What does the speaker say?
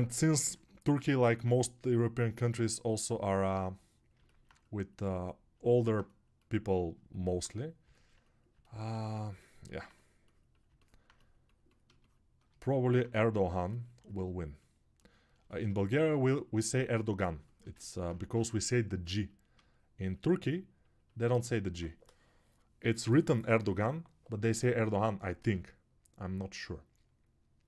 since Turkey, like most European countries, also are with older people mostly, yeah, probably Erdogan will win. In Bulgaria, we say Erdogan. It's because we say the G. In Turkey, they don't say the G. It's written Erdogan, but they say Erdogan, I think. I'm not sure.